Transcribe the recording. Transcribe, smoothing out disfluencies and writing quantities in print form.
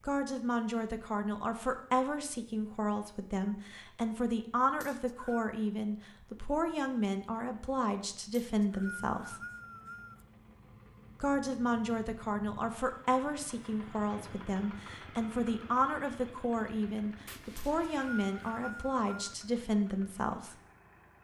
Guards of Monsieur the Cardinal are forever seeking quarrels with them, and for the honor of the corps even, the poor young men are obliged to defend themselves. Guards of Monsieur the Cardinal are forever seeking quarrels with them, and for the honor of the corps even, the poor young men are obliged to defend themselves.